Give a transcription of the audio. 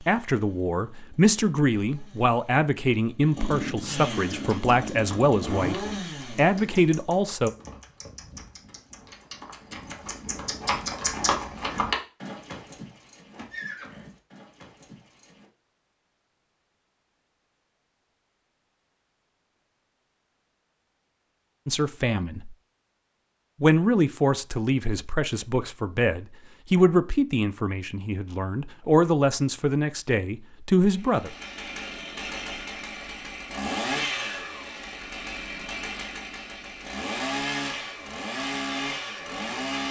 After the war, Mr. Greeley, while advocating impartial suffrage for black as well as white, advocated also famine. When really forced to leave his precious books for bed, he would repeat the information he had learned, or the lessons for the next day, to his brother.